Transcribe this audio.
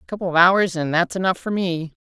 A couple of hours, and that's enough for me.